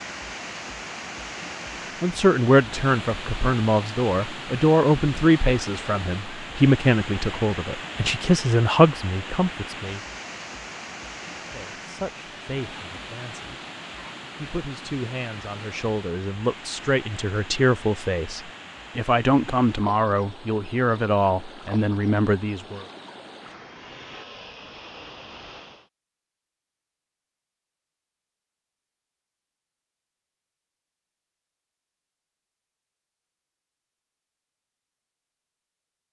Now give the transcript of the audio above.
Uncertain where to turn from Kapernaum's door, a door opened 3 paces from him. He mechanically took hold of it. And she kisses and hugs me, comforts me. Such faith in Nancy. He put his 2 hands on her shoulders and looked straight into her tearful face. If I don't come tomorrow, you'll hear of it all, and then remember these words.